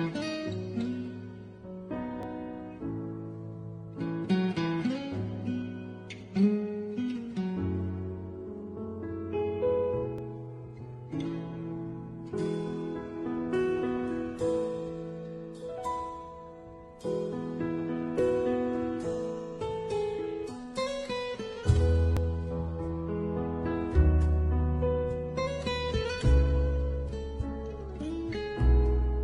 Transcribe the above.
(no speech)